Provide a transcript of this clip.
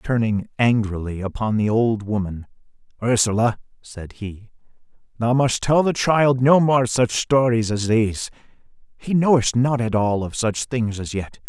turning angrily upon the old woman. "Ursula," said he, "thou must tell the child no more such stories as these. He knoweth not at all of such things as yet.